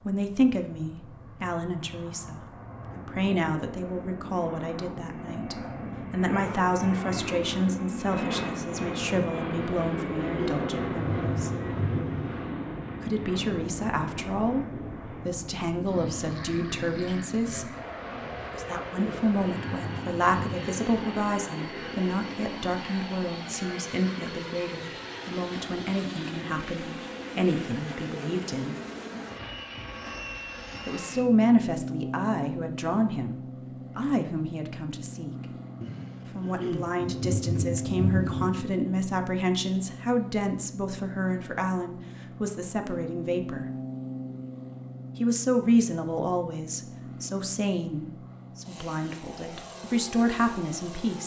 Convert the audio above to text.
When they think of me, Alan and Teresa, I pray now that they will recall what I did that night, and that my 1,000 frustrations and selfishnesses may shrivel and be blown from their indulgent memories. Could it be Teresa after all? This tangle of subdued turbulences? It was that wonderful moment when, for lack of a visible horizon, the not yet darkened world seems infinitely greater, the moment when anything can happen, anything be believed in. It was so manifestly I who had drawn him, I whom he had come to seek. From what blind distances came her confident misapprehensions, how dense, both for her and for Alan, was the separating vapor. He was so reasonable always, so sane, so blindfolded, of restored happiness and peace.